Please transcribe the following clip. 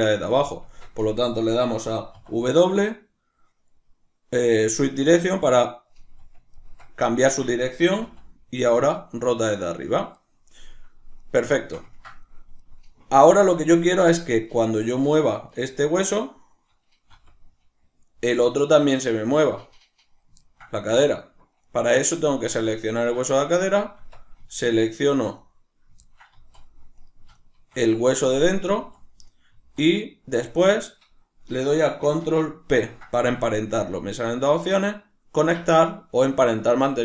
de abajo. Por lo tanto, le damos a W, Switch Direction, para cambiar su dirección, y ahora rota desde arriba. Perfecto. Ahora lo que yo quiero es que cuando yo mueva este hueso, el otro también se me mueva, la cadera. Para eso tengo que seleccionar el hueso de la cadera, selecciono el hueso de dentro y después le doy a Control P para emparentarlo. Me salen dos opciones: conectar o emparentar mantener.